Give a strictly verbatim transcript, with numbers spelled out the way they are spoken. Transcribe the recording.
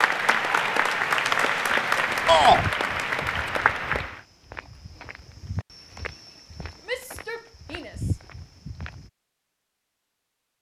Oh! Mister Penis.